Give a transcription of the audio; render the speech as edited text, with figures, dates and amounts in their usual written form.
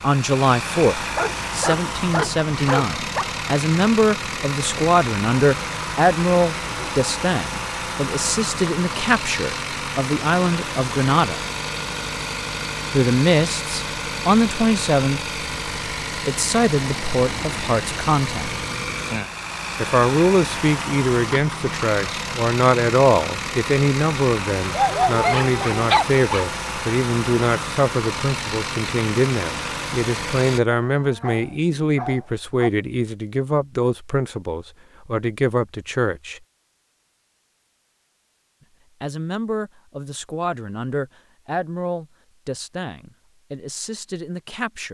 On July 4, 1779, as a member of the squadron under Admiral D'Estaing, had assisted in the capture of the island of Grenada. Through the mists, on the 27th, it sighted the port of Heart's Content. If our rulers speak either against the tracts or not at all, if any number of them not only do not favor, but even do not suffer the principles contained in them, it is plain that our members may easily be persuaded either to give up those principles or to give up the Church. As a member of the squadron under Admiral D'Estaing, it assisted in the capture